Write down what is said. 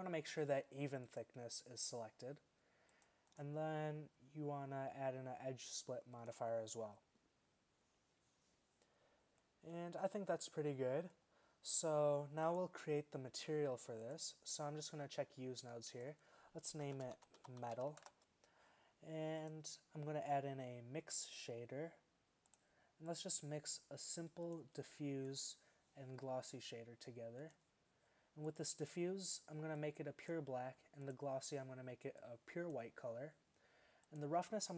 want to make sure that even thickness is selected. And then you want to add in an edge split modifier as well. And I think that's pretty good. So now we'll create the material for this. So I'm just going to check use nodes here. Let's name it metal. And I'm going to add in a mix shader. And let's just mix a simple diffuse and glossy shader together. And with this diffuse, I'm going to make it a pure black, and the glossy, I'm going to make it a pure white color. And the roughness, I'm